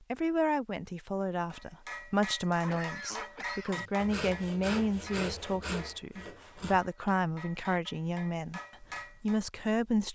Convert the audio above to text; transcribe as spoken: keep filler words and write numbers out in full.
Everywhere I went he followed after, much to my annoyance, because Granny gave me many and serious talkings to about the crime of encouraging young men. You must curb and